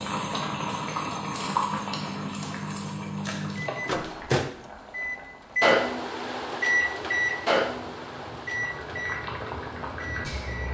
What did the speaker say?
(no speech)